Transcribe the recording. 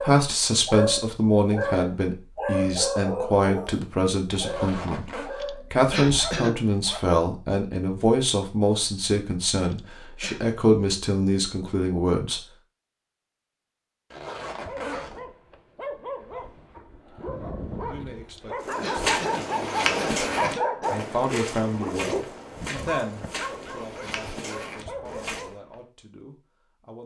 Past suspense of the morning had been eased and quiet to the present disappointment. Catherine's countenance fell, and in a voice of most sincere concern, she echoed Miss Tilney's concluding words. "We may expect I found your family well. Then, like the I ought to do,